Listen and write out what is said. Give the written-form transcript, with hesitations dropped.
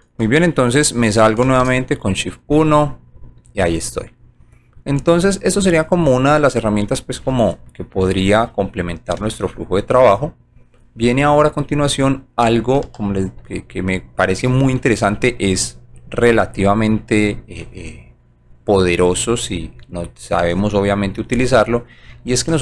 Muy bien, entonces me salgo nuevamente con Shift 1 y ahí estoy. Entonces esto sería como una de las herramientas pues como que podría complementar nuestro flujo de trabajo. Viene ahora a continuación algo como que me parece muy interesante, es relativamente poderoso si no sabemos obviamente utilizarlo, y es que